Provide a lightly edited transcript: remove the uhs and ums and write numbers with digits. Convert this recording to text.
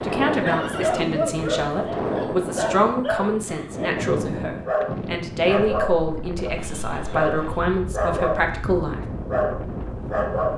To counterbalance this tendency in Charlotte was the strong common sense natural to her and daily called into exercise by the requirements of her practical life.